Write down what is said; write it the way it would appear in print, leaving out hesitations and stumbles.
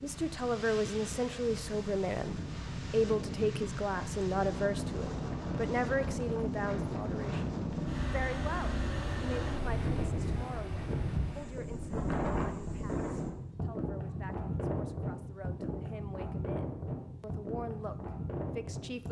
Mr. Tulliver was an essentially sober man, able to take his glass and not averse to it, but never exceeding the bounds of moderation. Very well. You may leave my premises tomorrow then. Hold your insolent tongue on your paths. Tulliver was backing his horse across the road to let him wake him in. With a worn look, fixed chiefly